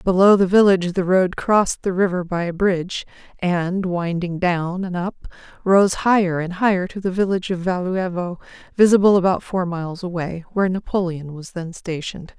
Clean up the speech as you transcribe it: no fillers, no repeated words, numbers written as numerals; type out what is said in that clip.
Below the village the road crossed the river by a bridge, and, winding down and up, rose higher and higher to the village of Valluevo, visible about 4 miles away, where Napoleon was then stationed.